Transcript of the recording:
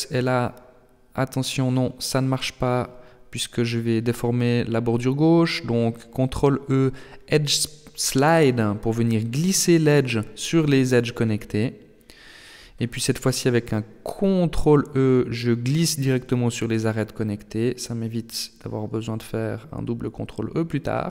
Et là, attention, non, ça ne marche pas puisque je vais déformer la bordure gauche. Donc, CTRL-E, Edge Slide pour venir glisser l'edge sur les edges connectés. Et puis cette fois-ci, avec un CTRL-E, je glisse directement sur les arêtes connectées. Ça m'évite d'avoir besoin de faire un double CTRL-E plus tard.